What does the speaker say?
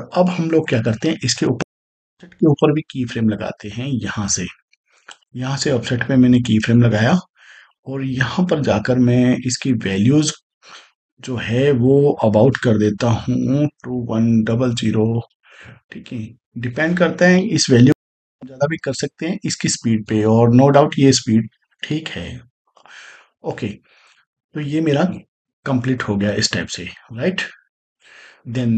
अब हम लोग क्या करते हैं, इसके ऊपर भी की फ्रेम लगाते हैं। यहाँ से ऑफसेट पे मैंने की फ्रेम लगाया और यहाँ पर जाकर मैं इसकी वैल्यूज जो है वो अबाउट कर देता हूँ 2100। ठीक है, डिपेंड करता है इस वैल्यू ज़्यादा भी कर सकते हैं इसकी स्पीड पे, और नो डाउट ये स्पीड ठीक है। ओके, तो ये मेरा कंप्लीट हो गया इस टाइप से, राइट। देन